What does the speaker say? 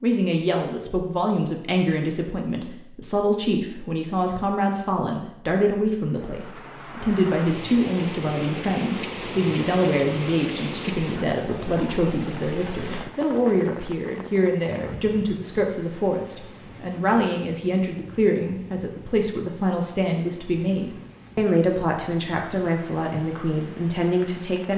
Raising a yell that spoke volumes of anger and disappointment, the subtle chief, when he saw his comrades fallen, darted away from the place, attended by his 2 only surviving friends, leaving the Delawares engaged in stripping the dead of the bloody trophies of their victory. Then a warrior appeared, here and there, driven to the skirts of the forest, and rallying as he entered the clearing, as at the place where the final stand was to be made. They laid a plot to entrap Sir Lancelot and the Queen, intending to take them